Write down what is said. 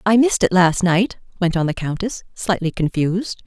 "I missed it last night," went on the Countess, slightly confused.